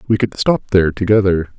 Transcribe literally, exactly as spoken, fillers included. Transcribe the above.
We could stop there together.